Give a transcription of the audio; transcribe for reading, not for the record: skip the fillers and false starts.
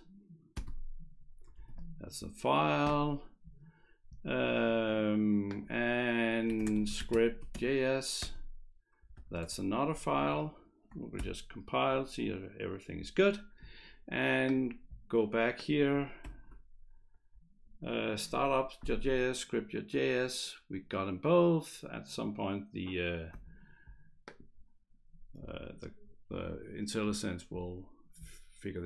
That's a file. And script.js. That's another file. We'll just compile, see if everything is good, and go back here. Startup.js, script.js. We got them both. At some point, the IntelliSense will figure